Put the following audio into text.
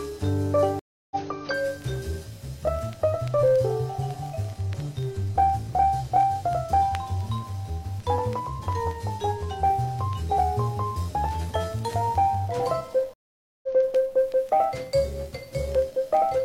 (no speech)